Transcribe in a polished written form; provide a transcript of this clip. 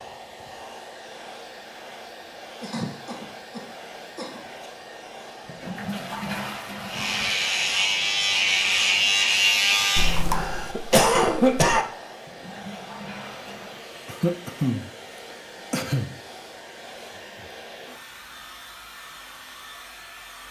(no speech)